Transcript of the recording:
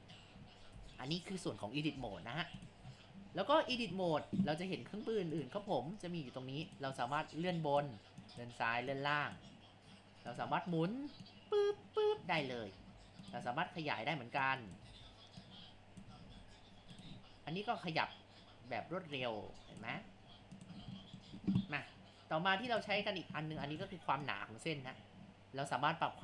อันนี้คือส่วนของ Edit Mode นะฮะแล้วก็ Edit Mode เราจะเห็นเครื่องมืออื่นๆครับผมจะมีอยู่ตรงนี้เราสามารถเลื่อนบนเลื่อนซ้ายเลื่อนล่างเราสามารถหมุนปึ๊บได้เลยเราสามารถขยายได้เหมือนกันอันนี้ก็ขยับแบบรวดเร็วเห็นไหมมาต่อมาที่เราใช้กันอีกอันนึงอันนี้ก็คือความหนาของเส้นนะเราสามารถปรับ